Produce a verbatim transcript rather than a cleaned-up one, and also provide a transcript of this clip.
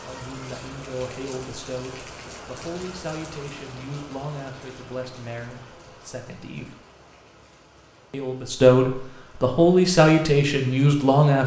of you that enjoy hail bestowed, the holy salutation used long after to blessed Mary, second Eve. Hail bestowed, the holy salutation used long after